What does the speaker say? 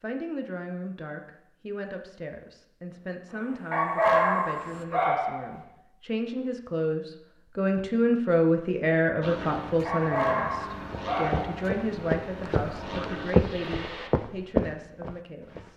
Finding the drawing room dark, he went upstairs and spent some time between the bedroom and the dressing room, changing his clothes, going to and fro with the air of a thoughtful son-in-law, to join his wife at the house of the great lady patroness of Michaelis.